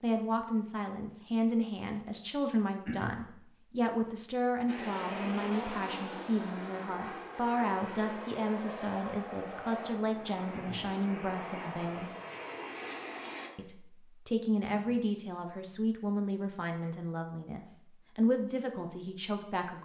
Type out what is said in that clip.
They had walked in silence, hand in hand, as children might have done, yet with the stir and throb of a mighty passion seething in their hearts. Far out, dusky amethystine islets clustered like gems on the shining breast of the bay, taking in every detail of her sweet womanly refinement and loveliness, and with difficulty he choked back a